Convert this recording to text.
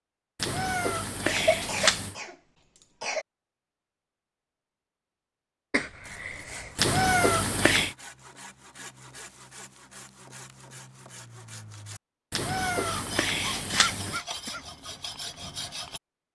(no speech)